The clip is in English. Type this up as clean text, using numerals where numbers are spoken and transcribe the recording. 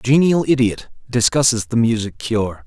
Genial Idiot discusses the music cure.